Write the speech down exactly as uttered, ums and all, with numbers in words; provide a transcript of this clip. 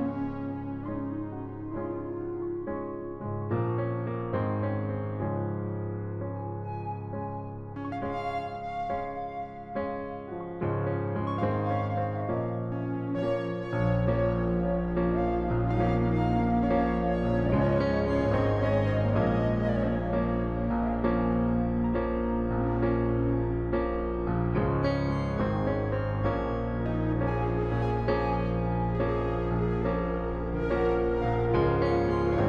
(no speech)